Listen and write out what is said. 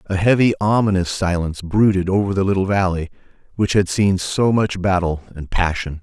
A heavy, ominous silence brooded over the little valley, which had seen so much battle and passion.